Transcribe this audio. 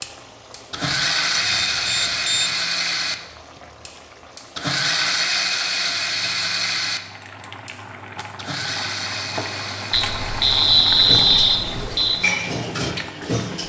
(no speech)